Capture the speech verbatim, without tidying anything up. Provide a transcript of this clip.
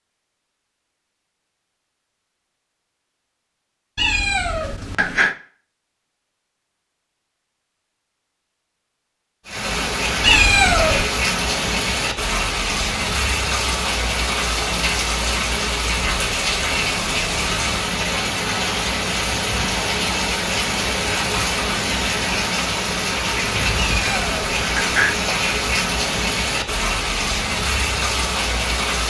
(no speech)